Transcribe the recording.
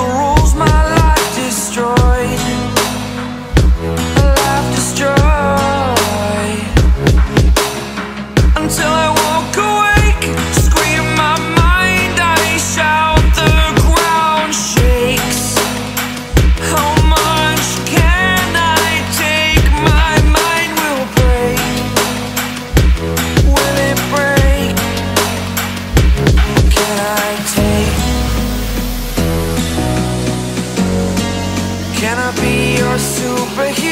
rules, my life destroyed. Life destroyed. Until I walk awake, scream my mind, I shout, the ground shakes. How much can I take? My mind will break. Will it break? Can I take? Can I be your superhero?